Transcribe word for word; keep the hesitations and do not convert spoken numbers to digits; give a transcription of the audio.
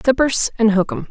Thippers and Hook'em.